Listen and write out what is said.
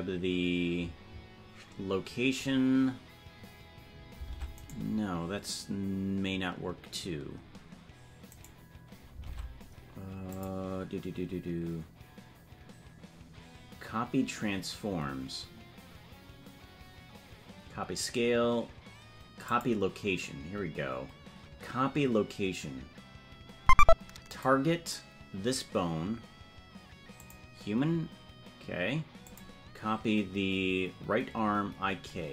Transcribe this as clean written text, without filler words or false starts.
The location... No, that's may not work too. Copy transforms. Copy scale. Copy location. Here we go. Copy location. Target this bone. Human. Okay. Copy the right arm IK.